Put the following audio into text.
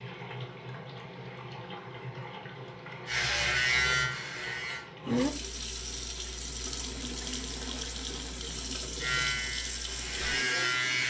(no speech)